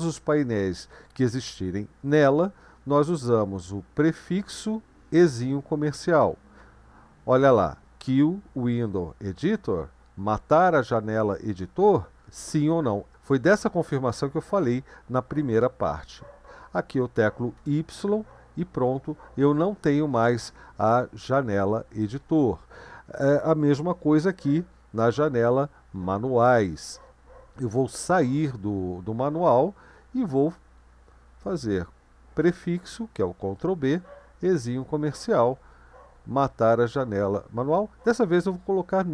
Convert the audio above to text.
os painéis que existirem nela, nós usamos o prefixo ezinho comercial. Olha lá, kill window editor, matar a janela editor, sim ou não. Foi dessa confirmação que eu falei na primeira parte. Aqui eu teclo Y e pronto, eu não tenho mais a janela editor. A mesma coisa aqui na janela manuais. Eu vou sair do manual e vou fazer prefixo, que é o Ctrl B, ezinho comercial, matar a janela manual. Dessa vez eu vou colocar